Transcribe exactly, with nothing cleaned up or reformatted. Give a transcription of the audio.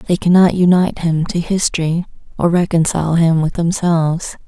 They cannot unite him to history or reconcile him with themselves.